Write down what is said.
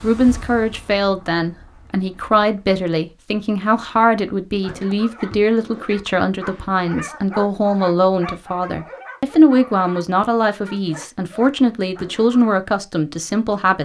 Reuben's courage failed then, and he cried bitterly, thinking how hard it would be to leave the dear little creature under the pines and go home alone to father. Life in a wigwam was not a life of ease, and fortunately the children were accustomed to simple habits